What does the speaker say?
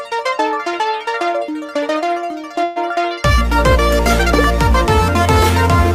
(no speech)